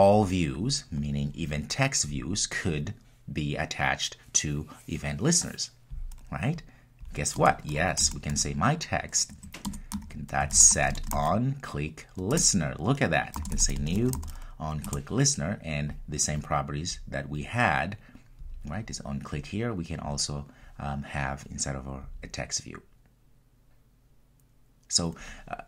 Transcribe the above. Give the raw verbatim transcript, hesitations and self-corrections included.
all views, meaning even text views, could be attached to event listeners, right? Guess what? Yes, we can say my text that's set on click listener. Look at that. You can say new on click listener, and the same properties that we had, right, is on click here, we can also um, have inside of our a text view. So uh,